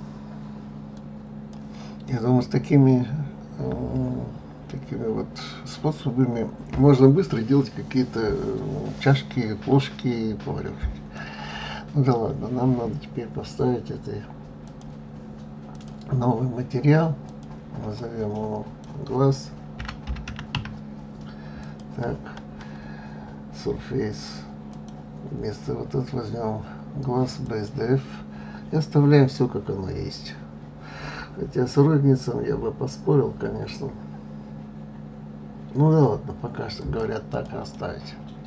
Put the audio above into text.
Я думаю, с такими вот способами можно быстро делать какие-то чашки, ложки и поварешки. Ну да ладно, нам надо теперь поставить этот новый материал. Назовем его глаз. Так, Surface. Вместо вот этого возьмем глаз BSDF и оставляем все как оно есть. Хотя с розницей я бы поспорил, конечно. Ну да ладно, пока что говорят так и оставить.